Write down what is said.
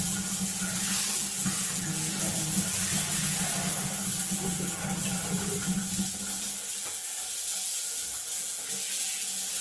(no speech)